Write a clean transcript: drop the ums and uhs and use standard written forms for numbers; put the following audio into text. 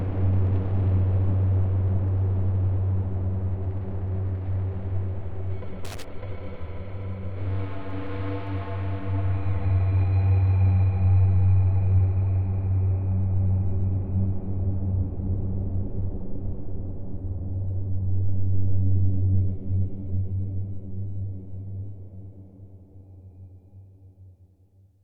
(no speech)